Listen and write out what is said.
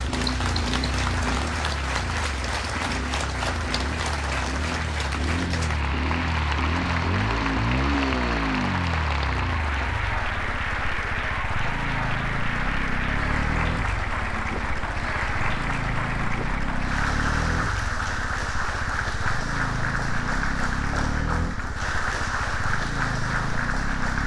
(no speech)